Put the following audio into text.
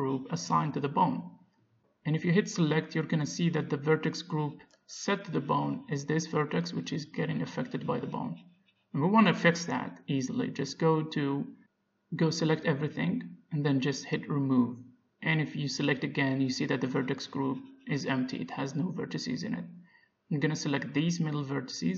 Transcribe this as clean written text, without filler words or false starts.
group assigned to the bone. And if you hit select, you're going to see that the vertex group set to the bone is this vertex, which is getting affected by the bone. And we want to fix that easily. Just go select everything and then just hit remove. And if you select again, you see that the vertex group is empty. It has no vertices in it. I'm going to select these middle vertices